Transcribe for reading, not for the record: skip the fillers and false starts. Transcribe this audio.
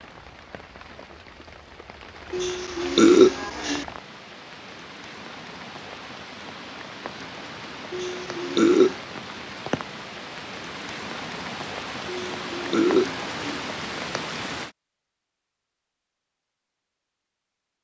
(no speech)